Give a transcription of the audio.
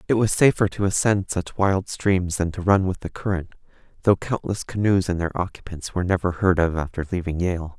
It was safer to ascend such wild streams than to run with the current, though countless canoes and their occupants were never heard of after leaving Yale.